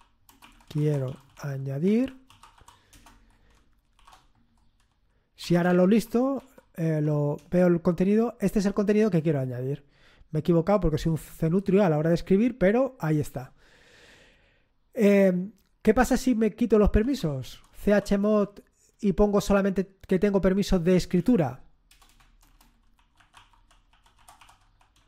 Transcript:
quiero añadir. Si ahora lo listo, veo el contenido, este es el contenido que quiero añadir. Me he equivocado porque soy un cenutrio a la hora de escribir, pero ahí está. ¿Qué pasa si me quito los permisos? Chmod y pongo solamente que tengo permisos de escritura.